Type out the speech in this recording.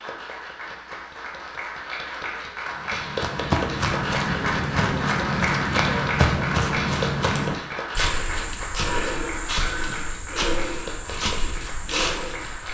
(no speech)